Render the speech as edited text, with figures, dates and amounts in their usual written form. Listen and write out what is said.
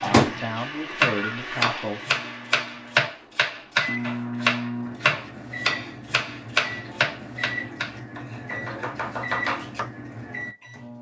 A sound was heard in the castle.